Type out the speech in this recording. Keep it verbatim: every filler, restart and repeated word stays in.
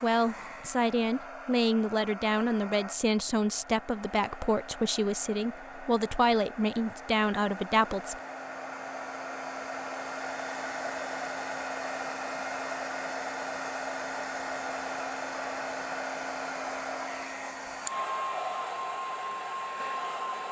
"Well," sighed Anne, laying the letter down on the red sandstone step of the back porch where she was sitting, while the twilight rained down out of a dappled sky.